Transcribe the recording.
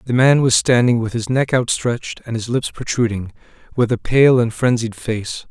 The man was standing with his neck outstretched and his lips protruding, with a pale and frenzied face.